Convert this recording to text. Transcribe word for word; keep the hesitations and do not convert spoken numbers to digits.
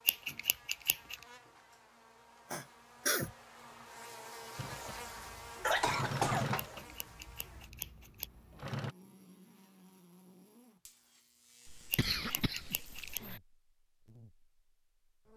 (no speech)